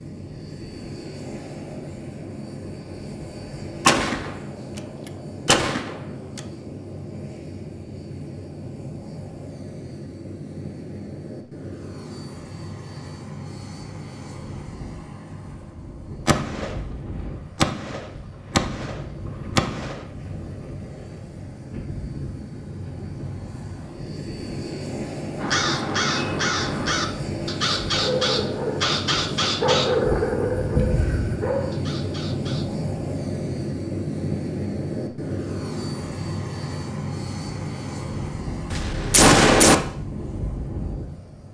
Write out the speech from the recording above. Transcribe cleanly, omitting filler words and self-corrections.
(no speech)